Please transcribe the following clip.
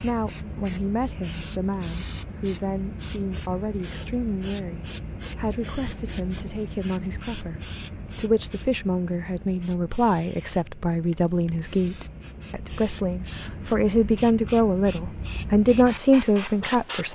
Now, when he met him, the man, who then seemed already extremely weary, had requested him to take him on his crupper, to which the fishmonger had made no reply except by redoubling his gait, whistling, for it had begun to grow a little, and did not seem to have been cut for